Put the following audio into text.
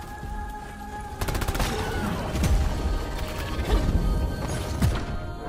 (no speech)